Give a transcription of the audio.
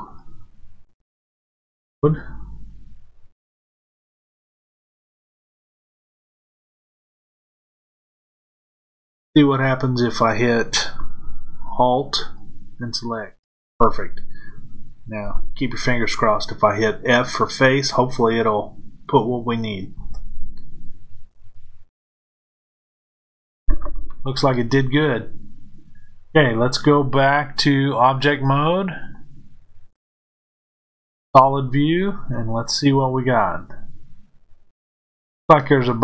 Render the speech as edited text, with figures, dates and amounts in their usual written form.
Good. See what happens if I hit Alt and select. Perfect. Now keep your fingers crossed. If I hit F for face, hopefully it'll put what we need. Looks like it did good. Okay, let's go back to object mode, solid view, and let's see what we got. Looks like there's a